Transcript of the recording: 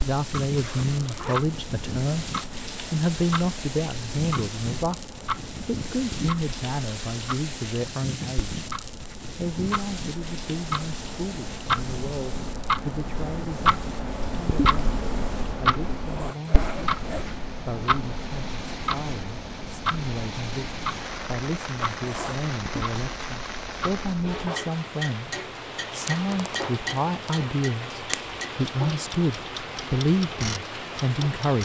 after they have used college a term, and have been knocked about and handled in a rough but good humored manner by youths of their own age, they realize that it would be the most foolish thing in the world to betray resentment and revenge a week and a month later by reading some inspiring, stimulating book, by listening to a sermon or a lecture, or by meeting some friend, someone with high ideals, who understood, believed in, and encouraged them.